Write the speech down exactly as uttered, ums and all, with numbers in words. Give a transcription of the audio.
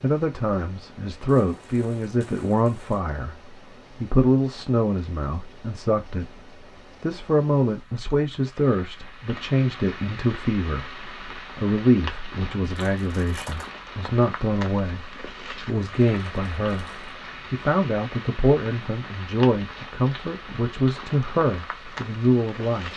At other times, his throat feeling as if it were on fire, he put a little snow in his mouth and sucked it. This for a moment assuaged his thirst, but changed it into a fever. A relief, which was an aggravation, was not thrown away. It was gained by her. He found out that the poor infant enjoyed a comfort which was to her the renewal of life.